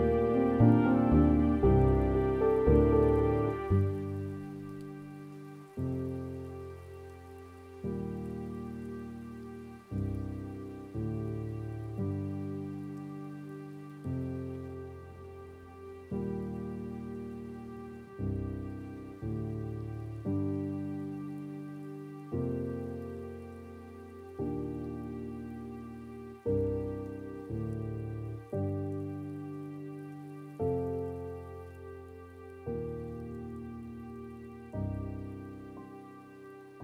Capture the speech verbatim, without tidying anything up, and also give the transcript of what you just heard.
(no speech)